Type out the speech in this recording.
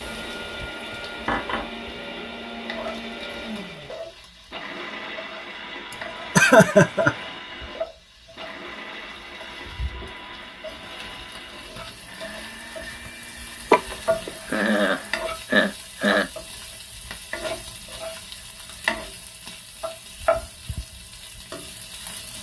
(no speech)